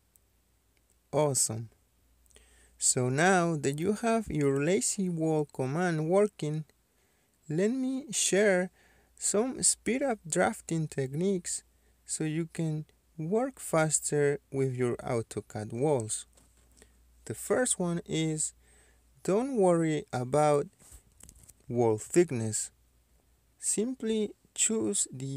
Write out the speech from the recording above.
Awesome. So now that you have your lazy wall command working, let me share some speed up drafting techniques so you can work faster with your AutoCAD walls. The first one is, don't worry about wall thickness. Simply choose the